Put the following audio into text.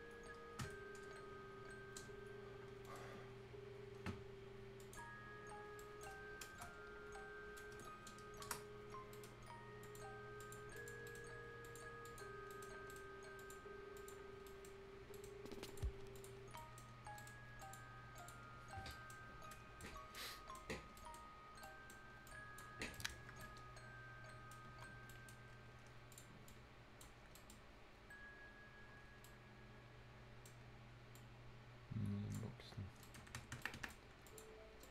(no speech)